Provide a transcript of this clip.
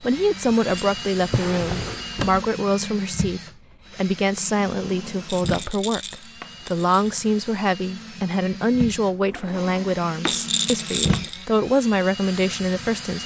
When he had somewhat abruptly left the room, Margaret rose from her seat and began silently to fold up her work. The long seams were heavy and had an unusual weight for her languid arms. "This for you, though it was my recommendation in the first instance.